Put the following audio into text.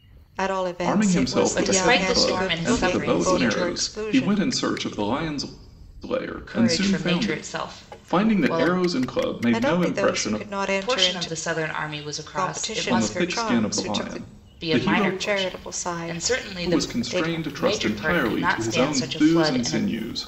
At all events, arming himself with a heavy bow and the bows and arrows, he went in search of the lion's lair and soon found it. Finding that arrows and club made no impression, a portion of the Southern army was across. It was the thick skin of the lion. The hero charitable side, and certainly was constrained to trust entirely to his own thews and sinews.